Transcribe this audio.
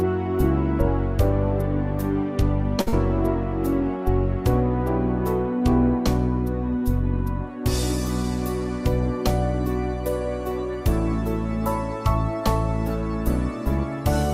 (no speech)